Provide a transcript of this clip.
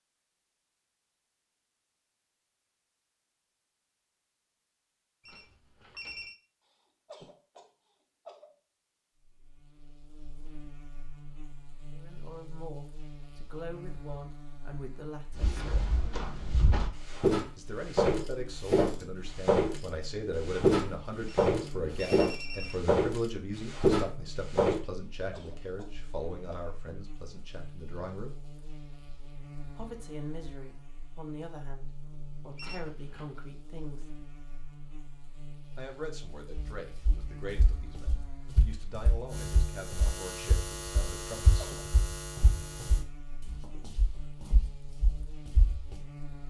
Or more to glow with one and with the latter. Is there any sympathetic soul who can understand me when I say that I would have given 100 pennies for a gap and for the privilege of using it to stop my stepmother's pleasant chat in the carriage, following on our friend's pleasant chat in the drawing room? Poverty and misery, on the other hand, are terribly concrete things. I have read somewhere that Drake, who was the greatest of these men, used to dine alone in his cabin on board ship with the sound of trumpets.